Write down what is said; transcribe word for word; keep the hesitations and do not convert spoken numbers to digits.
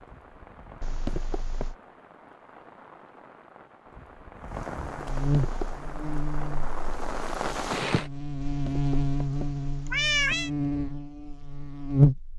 (no speech)